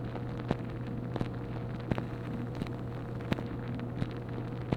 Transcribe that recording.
(no speech)